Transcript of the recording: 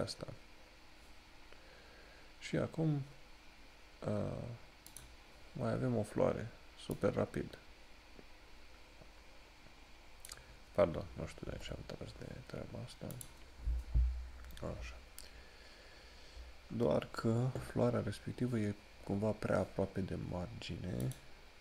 Asta. Și acum mai avem o floare super rapid. Pardon, nu știu de ce am tras de treaba asta. Așa. Doar că floarea respectivă e cumva prea aproape de margine